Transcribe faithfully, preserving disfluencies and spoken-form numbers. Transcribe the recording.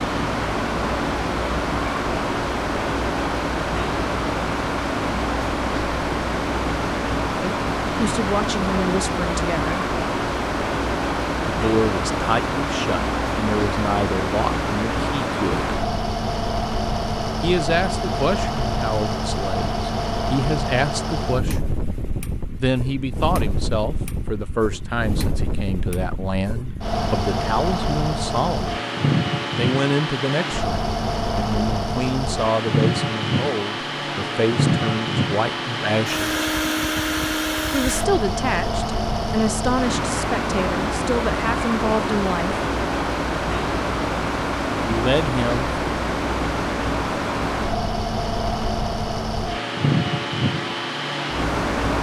We stood watching him and whispering together. The door was tightly shut, and there was neither lock nor key to it. He has asked the question, howled the slaves. He has asked the question. Then he bethought himself, for the first time since he came to that land, of the talisman of Solomon. They went into the next room, and when the queen saw the basin of gold, her face turned as white as ashes. He was still detached, an astonished spectator, still but half involved in life. He led him